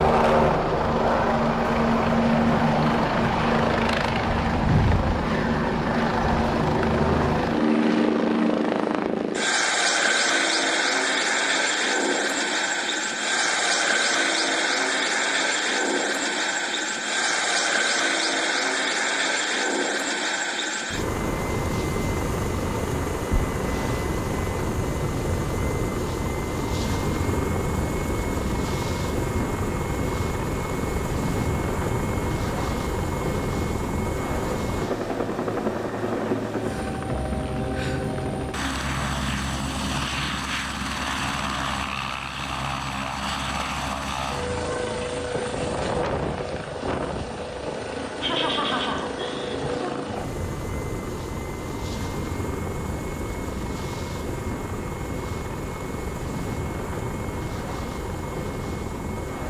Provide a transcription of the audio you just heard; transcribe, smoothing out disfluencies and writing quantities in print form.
(no speech)